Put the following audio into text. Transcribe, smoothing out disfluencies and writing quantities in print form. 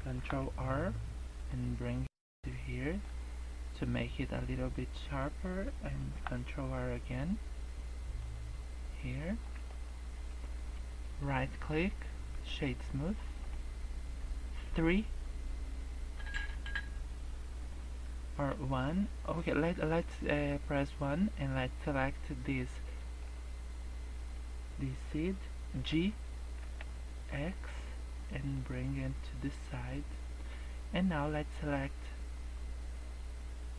Ctrl R and bring it to here to make it a little bit sharper, and Ctrl R again here, right click, shade smooth 3 or 1. Okay, let's press 1 and let's select this seed G X and bring it to this side, and now let's select